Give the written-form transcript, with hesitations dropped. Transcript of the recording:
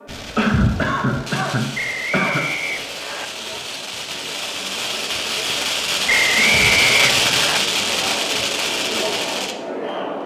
(no speech)